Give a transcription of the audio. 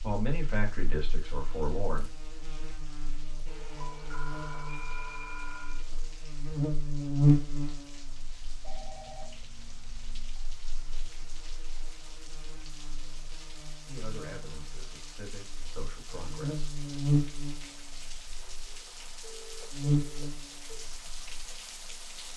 while many factory districts are forlorn. The other evidence is civic social progress.